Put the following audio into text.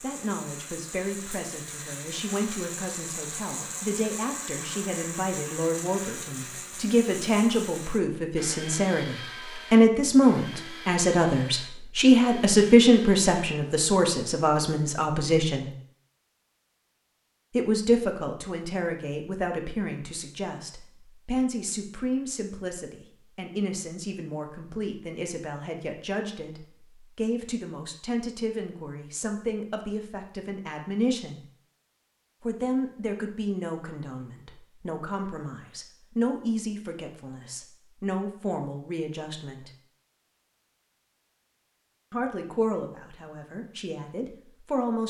That knowledge was very present to her as she went to her cousin's hotel the day after she had invited Lord Warburton to give a tangible proof of his sincerity. And at this moment, as at others, she had a sufficient perception of the sources of Osmond's opposition. It was difficult to interrogate without appearing to suggest Pansy's supreme simplicity, and innocence even more complete than Isabel had yet judged it, gave to the most tentative inquiry something of the effect of an admonition. For them there could be no condonement, no compromise, no easy forgetfulness, no formal readjustment. Hardly quarrel about, however, she added, for almost